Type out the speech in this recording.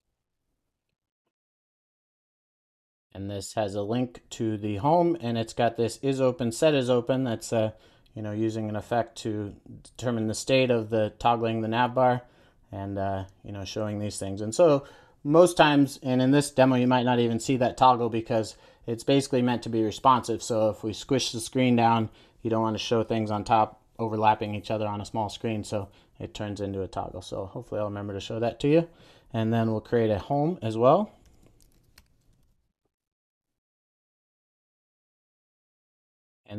And this has a link to the home, and it's got this is open, set is open. That's using an effect to determine the state of the toggling the nav bar, and showing these things. And so most times, and in this demo, you might not even see that toggle because it's basically meant to be responsive. So if we squish the screen down, you don't want to show things on top overlapping each other on a small screen, so it turns into a toggle. So hopefully I'll remember to show that to you. And then we'll create a home as well.